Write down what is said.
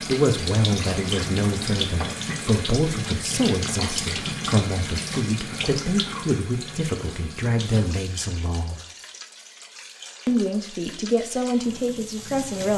It was well that it was no further, for both were so exhausted from want of food that they could with difficulty drag their legs along. Winged feet to get someone to take his depressing role.